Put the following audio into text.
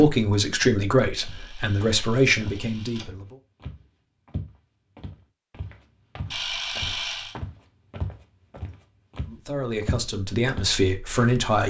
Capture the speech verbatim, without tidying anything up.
walking was extremely great, and the respiration became deeper. Thoroughly accustomed to the atmosphere for an entire